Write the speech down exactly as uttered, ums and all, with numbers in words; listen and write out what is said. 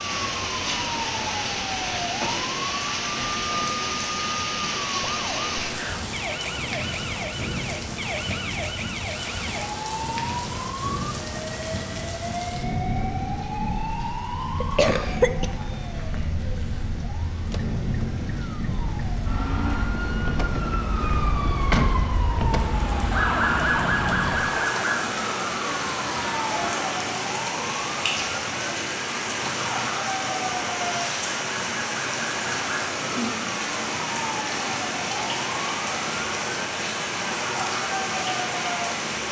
(no speech)